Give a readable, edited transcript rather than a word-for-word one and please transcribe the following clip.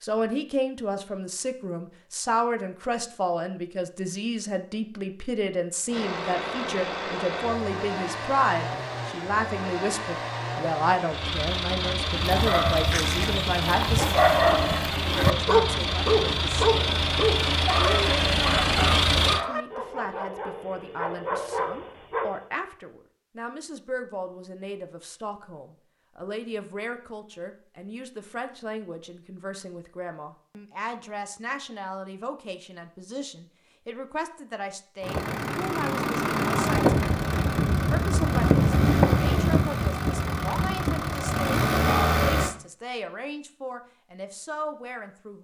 So when he came to us from the sick room, soured and crestfallen because disease had deeply pitted and seamed that feature which had formerly been his pride, she laughingly whispered, "Well, I don't care. My nurse could never look like this, even if I had the to meet the Flatheads before the island was sunk, or afterward." Now, Mrs. Bergwald was a native of Stockholm, a lady of rare culture, and used the French language in conversing with Grandma. Address, nationality, vocation, and position. It requested that I state whom I was visiting besides the purpose of my visit, the nature of my business, how long I intended to stay, the place to stay arranged for, and if so, where and through